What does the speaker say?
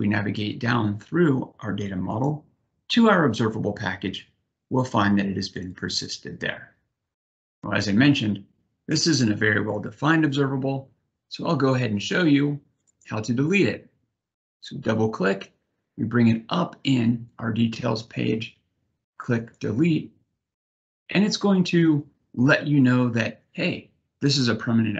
we navigate down through our data model to our observable package, we'll find that it has been persisted there. Well, as I mentioned, this isn't a very well-defined observable, so I'll go ahead and show you how to delete it. So double click, we bring it up in our details page, click delete, and it's going to let you know that, hey, this is a permanent